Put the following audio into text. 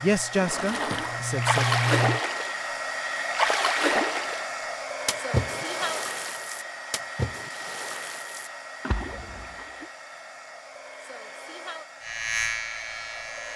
Yes, Jasper, said Cedric.